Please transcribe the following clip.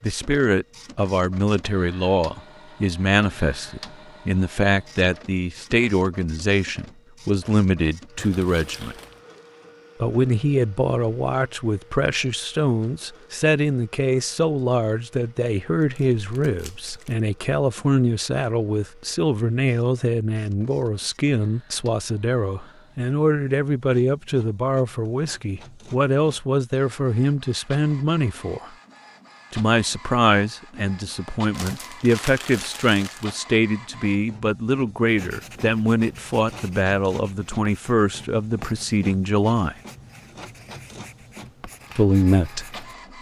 The spirit of our military law is manifested in the fact that the state organization was limited to the regiment. But when he had bought a watch with precious stones set in the case so large that they hurt his ribs, and a California saddle with silver nails and Angora skin suasadero, and ordered everybody up to the bar for whiskey, what else was there for him to spend money for? To my surprise and disappointment, the effective strength was stated to be but little greater than when it fought the battle of the 21st of the preceding July. Fully met.